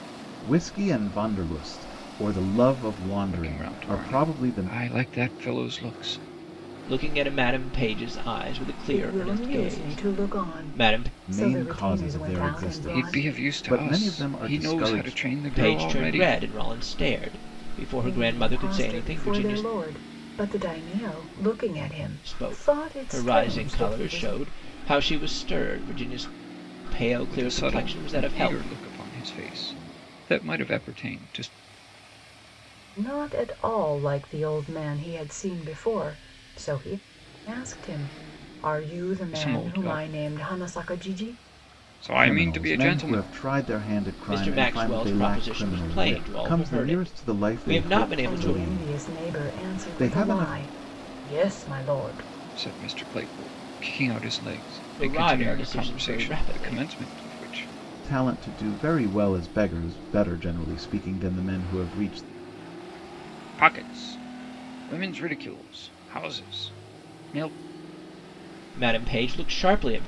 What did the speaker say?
Whiskey and Wanderlust, or the love of wandering, are probably the... I like that fellow's looks. Looking into Madame Page's eyes with a clear, earnest gaze. Madame main causes of their existence. He'd be of use to us. Many of them are he knows how to train the girl Page turned red and Rollins stared. Before her grandmother could say anything, Virginia's lord, but the daimyo, looking at him, spoke. Her rising color showed how she was stirred. Virginia's pale, clear complexion was that of health. Look upon his face that might have appertained to... Not at all like the old man he had seen before, so he asked him, "Are you the man whom I named Hanasaka Jiji?" So I mean to be a gentleman. Who have tried their hand at crime Mr. Maxwell's proposition was plain to all who heard it. To the life we have not been able to... The envious neighbor answered with a lie. "Yes, my lord," said Mr. Claypool, kicking out his legs and continuing a conversation, the commencement of which... Talent to do very well as beggars, better, generally speaking, than the men who have reached... Pockets, women's ridicules, houses, milk... Madame Page looked sharply at